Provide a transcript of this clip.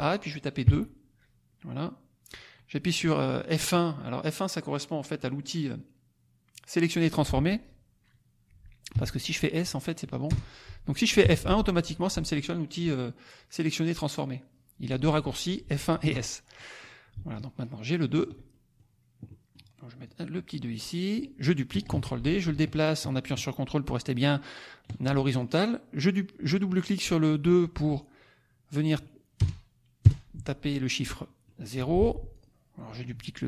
A, et puis je vais taper 2. Voilà. J'appuie sur F1. Alors F1, ça correspond en fait à l'outil sélectionner et transformer. Parce que si je fais S, en fait, c'est pas bon. Donc si je fais F1, automatiquement, ça me sélectionne l'outil sélectionner et transformer. Il a 2 raccourcis, F1 et S. Voilà, donc maintenant j'ai le 2. Donc, je vais mettre le petit 2 ici. Je duplique, CTRL-D. Je le déplace en appuyant sur CTRL pour rester bien à l'horizontale. Je double-clique sur le 2 pour venir taper le chiffre 0. Alors je duplique le